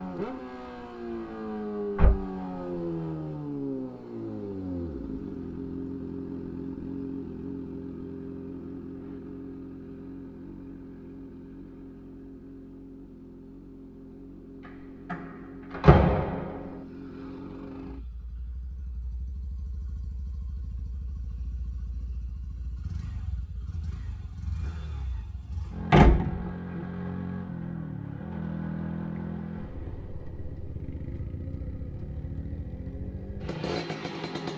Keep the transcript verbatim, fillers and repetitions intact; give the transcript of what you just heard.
(no speech)